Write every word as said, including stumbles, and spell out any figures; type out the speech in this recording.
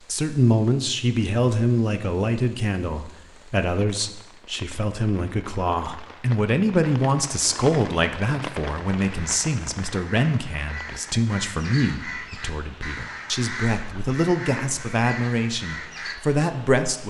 Certain moments she beheld him like a lighted candle. At others, she felt him like a claw. And what anybody wants to scold like that for when they can sing as Mister Wren can is too much for me, retorted Peter. His breath with a little gasp of admiration, for that breast was